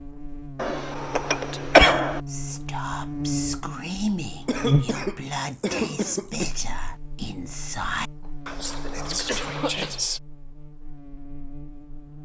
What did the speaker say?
Stop screaming. Your blood tastes better inside.